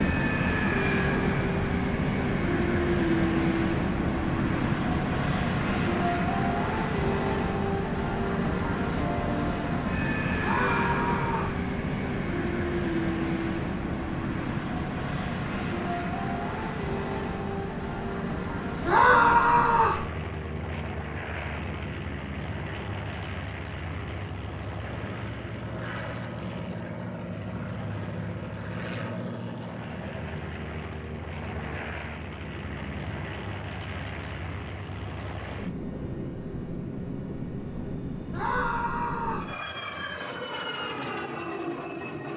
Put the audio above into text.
(no speech)